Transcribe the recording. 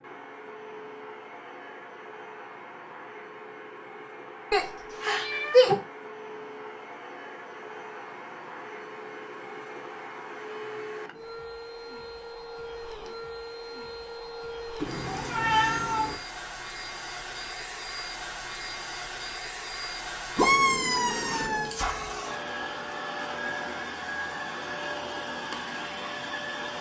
(no speech)